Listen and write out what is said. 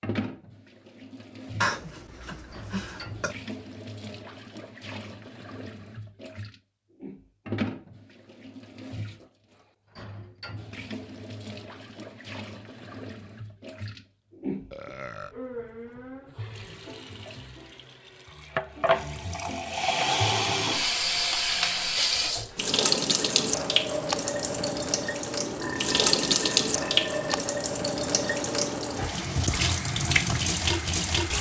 (no speech)